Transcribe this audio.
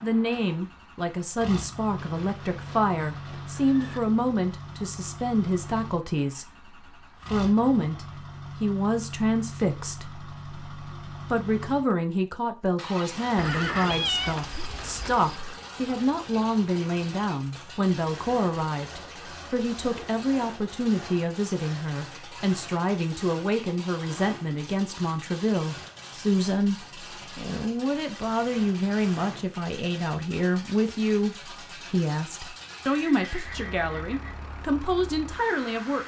The name, like a sudden spark of electric fire, seemed for a moment to suspend his faculties. For a moment, he was transfixed. But recovering, he caught Belcor's hand and cried, "Stop! Stop!" He had not long been lain down when Belcor arrived, for he took every opportunity of visiting her and striving to awaken her resentment against Montraville. "Susan, would it bother you very much if I ate out here with you?" he asked. "Show you my picture gallery, composed entirely of work